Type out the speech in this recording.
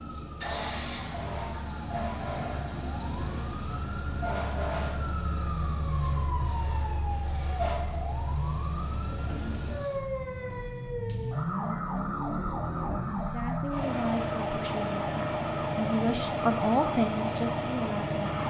Exactly what I thought too. And we rush on all things just to be allowed to laugh.